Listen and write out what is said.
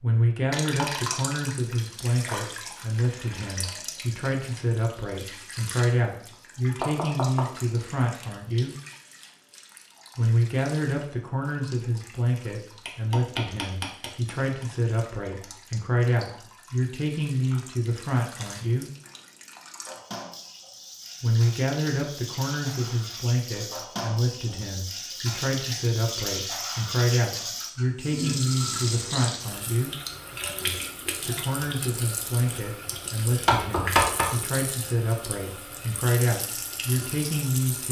When we gathered up the corners of his blanket and lifted him, he tried to sit upright and cried out, "You're taking me to the front, aren't you?" When we gathered up the corners of his blanket and lifted him, he tried to sit upright and cried out, "You're taking me to the front, aren't you?" When we gathered up the corners of his blanket and lifted him, he tried to sit upright and cried out, "You're taking me to the front, aren't you?" The corners of his blanket and lifted him, he tried to sit upright and cried out, "You're taking me to